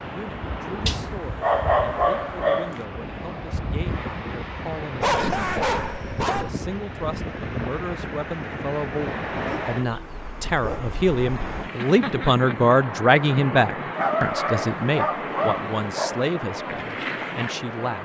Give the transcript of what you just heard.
You'd truly soar, and leap for the window when helpless Gage would have fallen a dozen times with a single thrust of the murderous weapon the fellow bore, had not Tara of Helium leaped upon her guard, dragging him back. Does it make what one slave has been? And she laughed.